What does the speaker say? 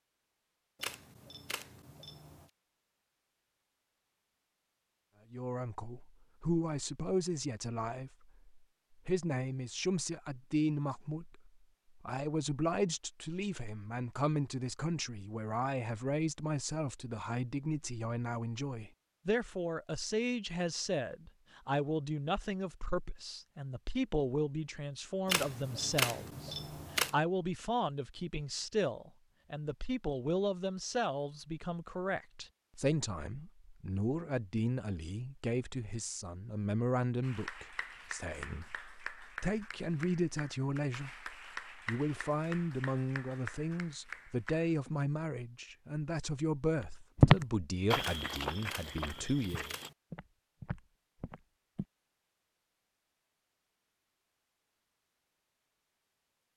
Your uncle, who I suppose is yet alive. His name is Shumsi ad-Din Mahmud. I was obliged to leave him and come into this country where I have raised myself to the high dignity I now enjoy. Therefore a sage has said, I will do nothing of purpose, and the people will be transformed of themselves. I will be fond of keeping still, and the people will of themselves become correct. Same time, Nur ad-Din Ali gave to his son a memorandum book, saying, Take and read it at your leisure. You will find, among other things, the day of my marriage and that of your birth. Buddir ad-Din had been 2 years.